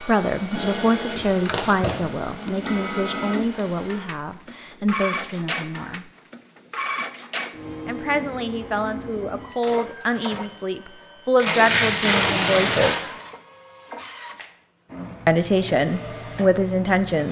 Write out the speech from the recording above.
Rather, the force of charity quiets our will, making us wish only for what we have and thirsting for more. And presently he fell into a cold, uneasy sleep, full of dreadful dreams and voices. Meditation, with his intentions